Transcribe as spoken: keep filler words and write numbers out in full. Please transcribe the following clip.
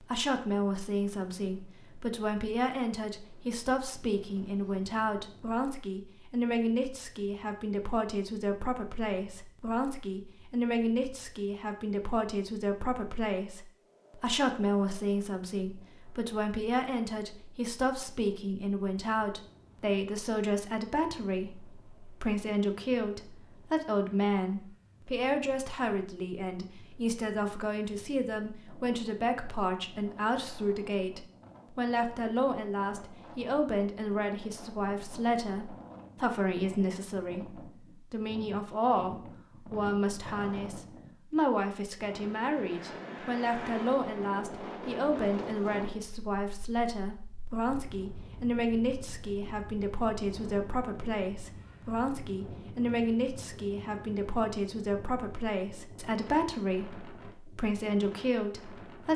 A short man was saying something, but when Pierre entered, he stopped speaking and went out. Vronsky and Magnitsky have been deported to their proper place. Vronsky and Magnitsky have been deported to their proper place. A short man was saying something, but when Pierre entered, he stopped speaking and went out. They, the soldiers at the battery. Prince Andrew killed. That old man. Pierre dressed hurriedly and, instead of going to see them, went to the back porch and out through the gate. When left alone at last, he opened and read his wife's letter. Suffering is necessary. The meaning of all. One must harness. My wife is getting married. When left alone at last, he opened and read his wife's letter. Vronsky and Magnitsky have been deported to their proper place. Vronsky and Magnitsky have been deported to their proper place. At the battery. Prince Andrew killed.